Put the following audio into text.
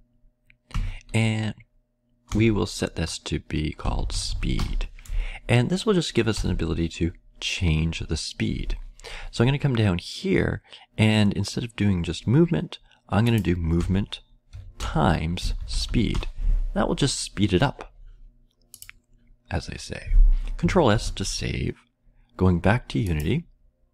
And we will set this to be called speed. And this will just give us an ability to change the speed. So I'm going to come down here, and instead of doing just movement, I'm going to do movement times speed. That will just speed it up, as they say. Control S to save. Going back to Unity,